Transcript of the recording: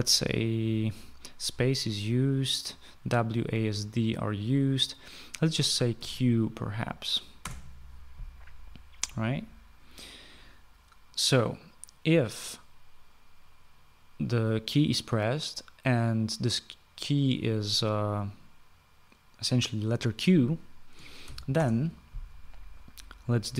let's say space is used, WASD are used. Let's just say Q perhaps, right? So if the key is pressed and this key is essentially letter Q, then let's